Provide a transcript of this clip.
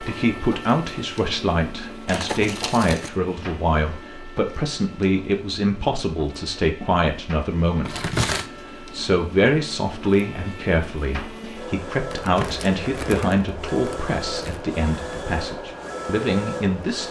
He put out his rushlight and stayed quiet for a little while, but presently it was impossible to stay quiet another moment. So very softly and carefully he crept out and hid behind a tall press at the end of the passage. Living in this